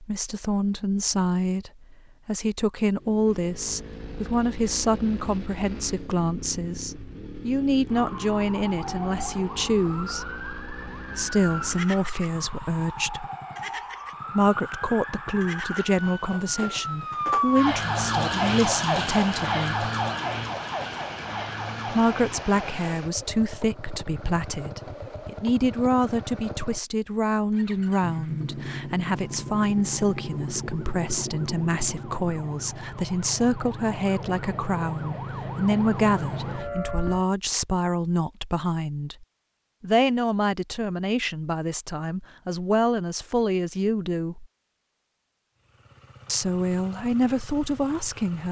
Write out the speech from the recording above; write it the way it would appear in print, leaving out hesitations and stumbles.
Mr. Thornton sighed as he took in all this with one of his sudden comprehensive glances. You need not join in it unless you choose. Still, some more fears were urged. Margaret caught the clue to the general conversation, grew interested and listened attentively. Margaret's black hair was too thick to be plaited. It needed rather to be twisted round and round, and have its fine silkiness compressed into massive coils that encircled her head like a crown, and then were gathered into a large spiral knot behind. They know my determination by this time as well and as fully as you do. So ill, I never thought of asking her.